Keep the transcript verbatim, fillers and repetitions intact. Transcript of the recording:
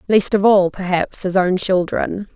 least of all, perhaps, his own children.